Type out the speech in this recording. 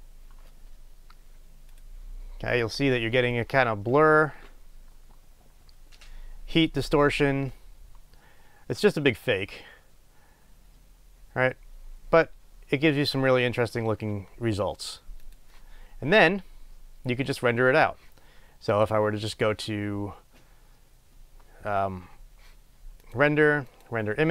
Okay, you'll see that you're getting a kind of blur, heat distortion. It's just a big fake, right? But it gives you some really interesting looking results. And then you could just render it out. So if I were to just go to render image,